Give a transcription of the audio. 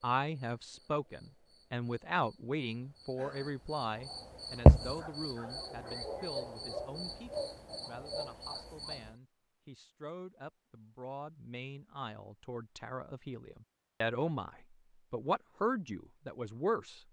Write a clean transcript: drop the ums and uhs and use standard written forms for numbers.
I have spoken, and without waiting for a reply, and as though the room had been filled with his own people rather than a hostile band, he strode up the broad main aisle toward Tara of Helium. Said, "Oh my, but what heard you that was worse